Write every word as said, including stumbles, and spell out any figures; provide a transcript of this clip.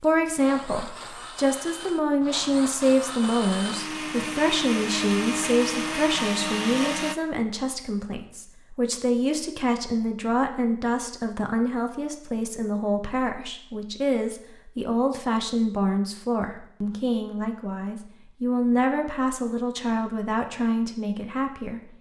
For example, just as the mowing machine saves the mowers, the threshing machine saves the threshers from rheumatism and chest complaints, which they used to catch in the draught and dust of the unhealthiest place in the whole parish, which is the old-fashioned barn's floor. In King, likewise, you will never pass a little child without trying to make it happier,